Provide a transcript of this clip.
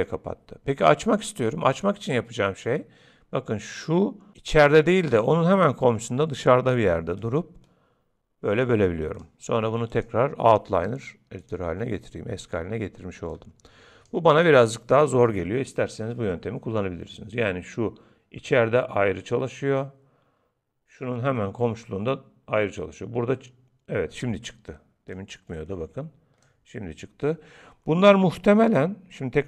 kapattı. Peki açmak istiyorum. Açmak için yapacağım şey, bakın şu içeride değil de onun hemen komşusunda dışarıda bir yerde durup böyle bölebiliyorum. Sonra bunu tekrar outliner editör haline getireyim. Eski haline getirmiş oldum. Bu bana birazcık daha zor geliyor. İsterseniz bu yöntemi kullanabilirsiniz. Yani şu içeride ayrı çalışıyor. Şunun hemen komşuluğunda ayrı çalışıyor. Burada evet şimdi çıktı. Demin çıkmıyordu bakın. Şimdi çıktı. Bunlar muhtemelen, şimdi tekrar